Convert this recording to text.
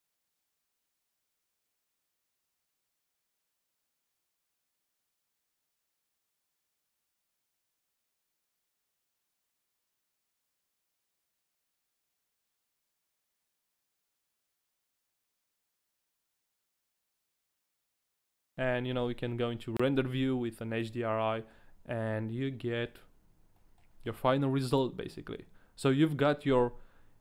And you can go into render view with an HDRI and you get your final result basically. So you've got your